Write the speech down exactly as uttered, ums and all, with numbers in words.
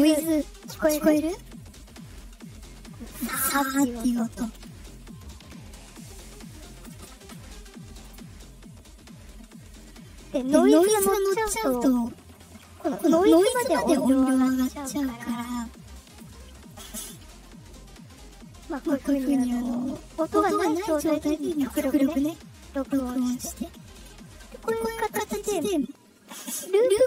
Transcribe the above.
ノイズ聞こえる？聞こえる？サーっていう音。で、ノイズが乗っちゃうと、このノイズまで音量が上がっちゃうから、まあ、こういうふうにあの、音がない状態で極力ね、録音して。こういう形で、ルー